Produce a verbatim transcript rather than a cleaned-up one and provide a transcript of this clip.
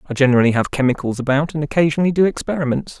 I generally have chemicals about and occasionally do experiments.